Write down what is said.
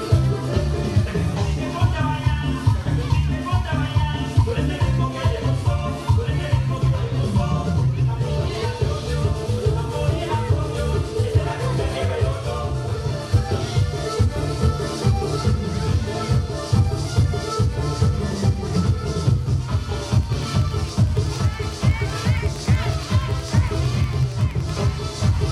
(no speech)